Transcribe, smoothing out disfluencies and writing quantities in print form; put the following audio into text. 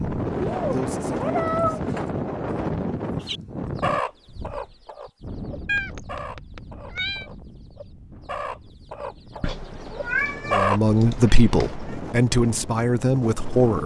Among the people, and to inspire them with horror.